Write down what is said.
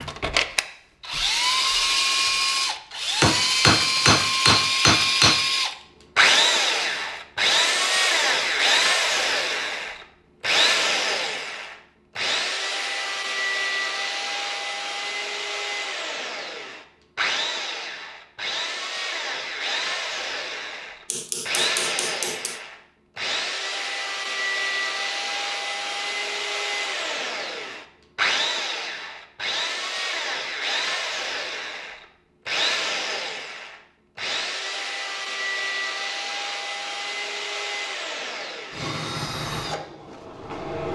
(no speech)